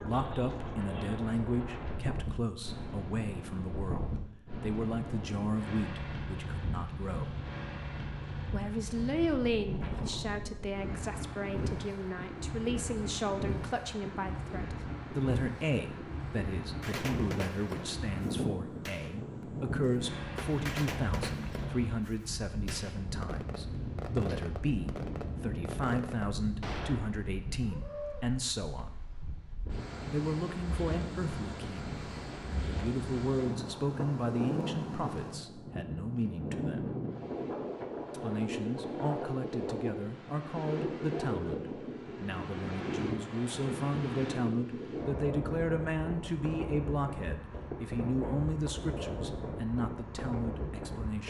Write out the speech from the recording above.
Locked up in a dead language, kept close, away from the world, they were like the jar of wheat which could not grow. "Where is Leoline?" he shouted the exasperated young knight, releasing the shoulder and clutching him by the throat. The letter A, that is, the Hebrew letter which stands for A, occurs 42,377 times, the letter B 35,218, and so on. They were looking for an earthly king, and the beautiful words spoken by the ancient prophets had no meaning to them. Explanations, all collected together, are called the Talmud. Now the learned Jews grew so fond of their Talmud that they declared a man to be a blockhead if he knew only the scriptures and not the Talmud explanation.